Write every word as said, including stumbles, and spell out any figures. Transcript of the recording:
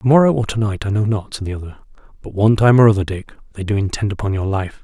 Tomorrow or tonight I know not, said the other, but one time or other, Dick, they do intend upon your life.